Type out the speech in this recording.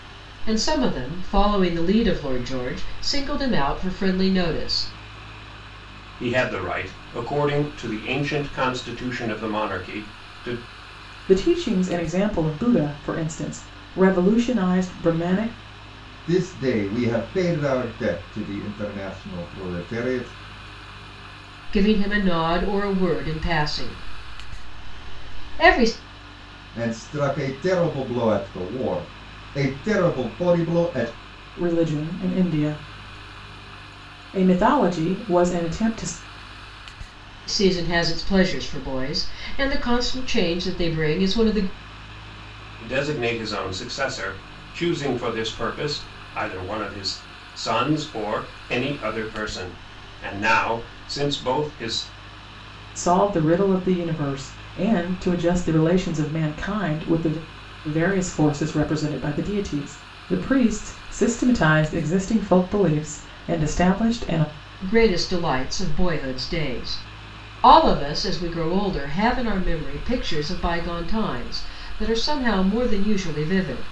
and some of them, following the lead of Lord George, singled him out for friendly notice. He had the right, according to the ancient constitution of the monarchy, to... The teachings and example of Buddha, for instance, revolutionized Brahmanic... This day we have paid our debt to the international proletariat, giving him a nod or a word in passing. And struck a terrible blow at the war, a terrible body blow at religion in India. A mythology was an attempt to... Season has its pleasures for boys, and the constant change that they bring is one of the... Designate his own successor, choosing for this purpose either one of his sons or any other person. And now, since both his... Solve the riddle of the universe, and to adjust the relations of mankind with the various forces represented by the deities. The priests systematized existing folk beliefs and established the greatest delights of boyhood's days. All of us, as we grow older, have in our memory pictures of bygone times that are somehow more than usually vivid.